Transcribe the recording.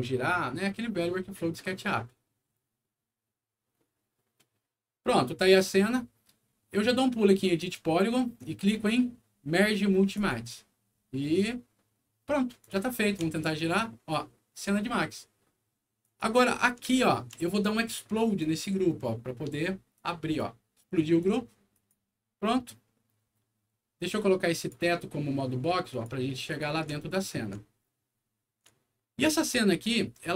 girar, né? Aquele velho workflow de SketchUp. Pronto, tá aí a cena. Eu já dou um pulo aqui em Edit Polygon e clico em Merge Multimax. E pronto, já tá feito. Vamos tentar girar, ó, cena de Max. Agora aqui, ó, eu vou dar um explode nesse grupo, ó, para poder abrir, ó. Explodir o grupo. Pronto. Deixa eu colocar esse teto como modo box, ó, pra gente chegar lá dentro da cena. E essa cena aqui, ela